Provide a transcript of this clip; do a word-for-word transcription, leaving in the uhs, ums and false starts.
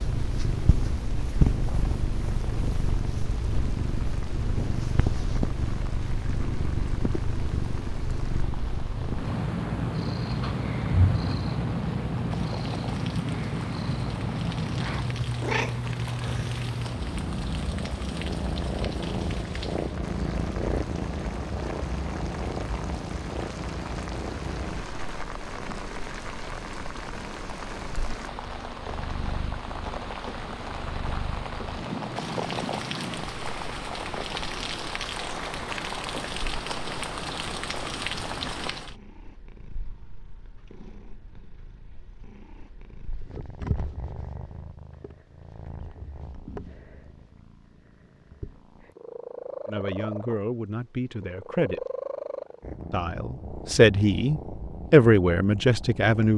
Of a young girl would not be to their credit. Style, said he, everywhere majestic avenues